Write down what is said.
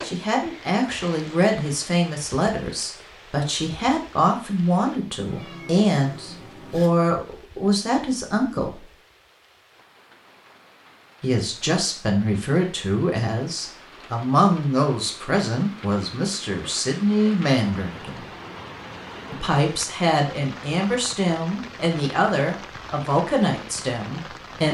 She hadn't actually read his famous letters, but she had often wanted to. Or was that his uncle? He has just been referred to as, among those present was Mr. Sidney Mandrake. The pipes had an amber stem and the other a vulcanite stem,